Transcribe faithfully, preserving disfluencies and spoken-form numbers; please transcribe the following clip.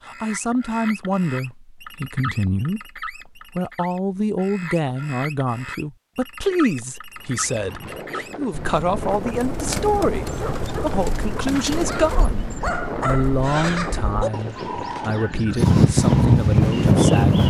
I sometimes wonder," he continued, "where all the old gang are gone to." "But please," he said, "you have cut off all the end of the story. The whole conclusion is gone." "A long time," I repeated with something of a note of sadness.